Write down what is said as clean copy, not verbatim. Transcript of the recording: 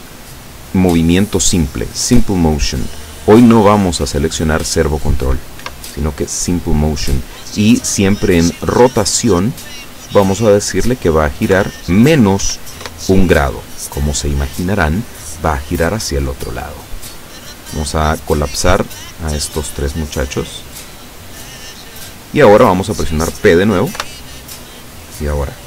movimiento simple, simple motion. Hoy no vamos a seleccionar servo control, sino que simple motion. Y siempre en rotación vamos a decirle que va a girar menos 1 grado. Como se imaginarán, va a girar hacia el otro lado. Vamos a colapsar a estos 3 muchachos. Y ahora vamos a presionar P de nuevo. Y ahora